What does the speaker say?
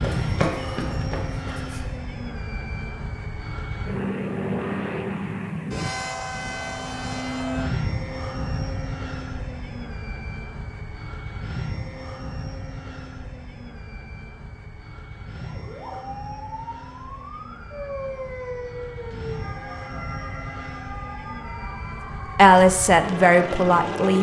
Alice said very politely.